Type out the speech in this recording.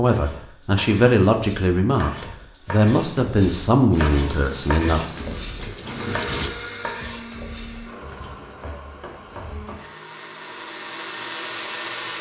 However, as she very logically remarked, there must have been some young person in that...